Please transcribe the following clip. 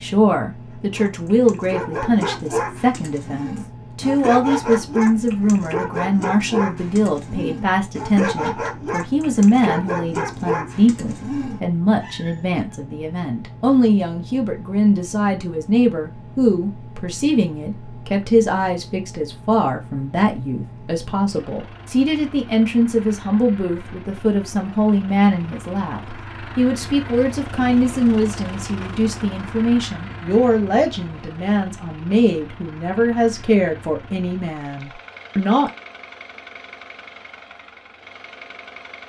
Sure, the church will gravely punish this second offense. To all these whisperings of rumor, the Grand Marshal of the Guild paid fast attention, for he was a man who laid his plans deeply, and much in advance of the event. Only young Hubert grinned aside to his neighbor, who, perceiving it, kept his eyes fixed as far from that youth as possible. Seated at the entrance of his humble booth with the foot of some holy man in his lap, he would speak words of kindness and wisdom as he reduced the information. Your legend demands a maid who never has cared for any man. Not